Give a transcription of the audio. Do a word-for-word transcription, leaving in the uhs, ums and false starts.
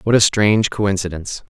What a strange coincidence.